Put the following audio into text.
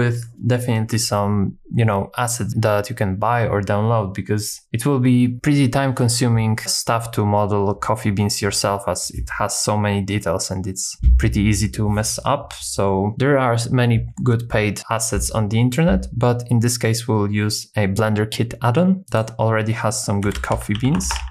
with definitely some, assets that you can buy or download, because it will be pretty time consuming stuff to model coffee beans yourself, as it has so many details and it's pretty easy to mess up. So there are many good paid assets on the internet, but in this case we'll use a Blender Kit add-on that already has some good coffee beans.